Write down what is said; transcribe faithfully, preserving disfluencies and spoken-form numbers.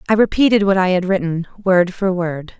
I repeated what I had written, word for word.